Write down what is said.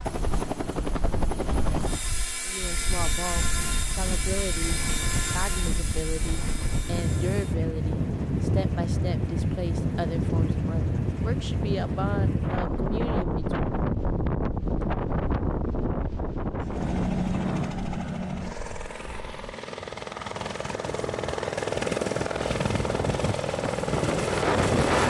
Small ball, mobility, cognitive ability, and durability, step-by-step displaced other forms of work. Work should be a bond of community between.